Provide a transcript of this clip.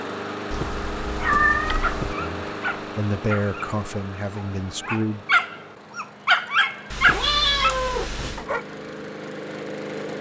and the bear coughing, having been screwed.